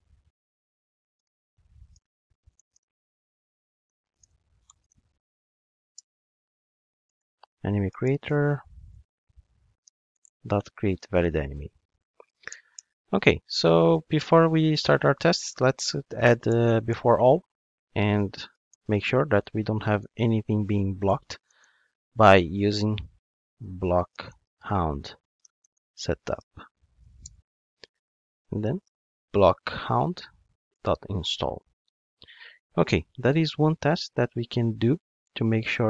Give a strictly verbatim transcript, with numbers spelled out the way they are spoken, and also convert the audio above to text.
enemy creator dot create valid enemy. Okay, so before we start our tests, let's add uh, before all and make sure that we don't have anything being blocked by using block hound setup. And then block hound dot install. Okay, that is one test that we can do to make sure